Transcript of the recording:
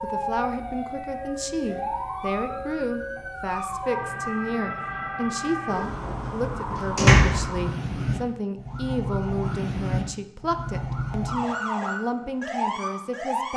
But the flower had been quicker than she. There it grew, fast fixed in the earth, and she thought, looked at her roguishly. Something evil moved in her, and she plucked it, and to meet him a lumping canter as if his